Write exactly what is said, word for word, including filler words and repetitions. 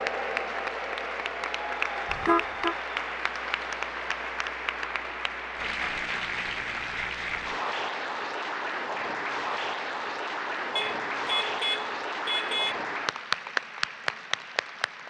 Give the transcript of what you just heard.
(no speech)